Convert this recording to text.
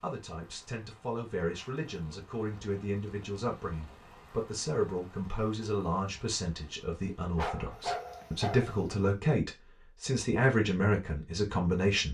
Other types tend to follow various religions according to the individual's upbringing, but the cerebral composes a large percentage of the unorthodox. It's difficult to locate, since the average American is a combination